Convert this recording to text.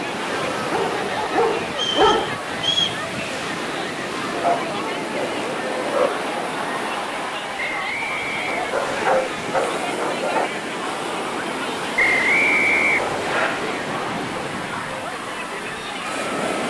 (no speech)